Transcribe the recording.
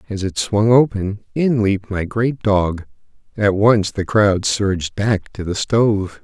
as it swung open, in leaped my great dog. At once the crowd surged back to the stove.